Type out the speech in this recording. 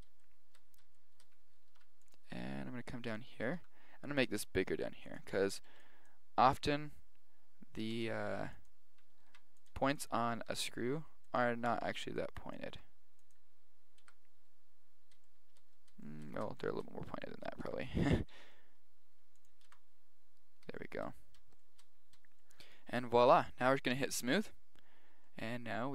And I'm going to come down here. I'm going to make this bigger down here, because often the points on a screw are not actually that pointed. Well, they're a little more pointed than that, probably. There we go. And voila, now we're going to hit smooth. And now